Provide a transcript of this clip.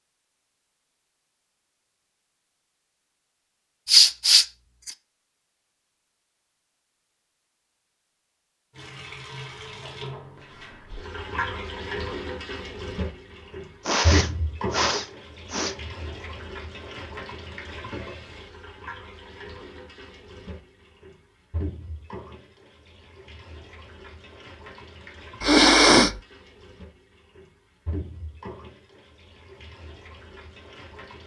(no speech)